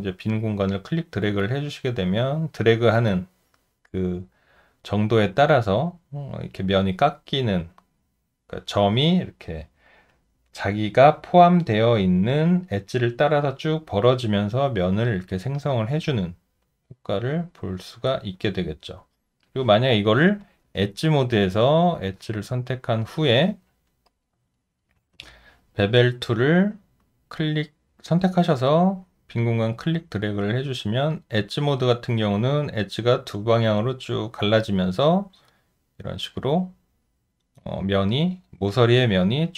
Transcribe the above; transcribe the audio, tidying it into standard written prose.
이제 빈 공간을 클릭 드래그를 해주시게 되면 드래그하는 그 정도에 따라서 이렇게 면이 깎이는, 그러니까 점이 이렇게 자기가 포함되어 있는 엣지를 따라서 쭉 벌어지면서 면을 이렇게 생성을 해주는 효과를 볼 수가 있게 되겠죠. 그리고 만약에 이거를 엣지 모드에서 엣지를 선택한 후에 베벨 툴을 선택하셔서 빈 공간 클릭 드래그를 해주시면 엣지 모드 같은 경우는 엣지가 두 방향으로 쭉 갈라지면서 이런 식으로 모서리의 면이